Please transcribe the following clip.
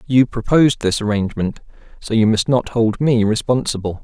You proposed this arrangement, so you must not hold me responsible.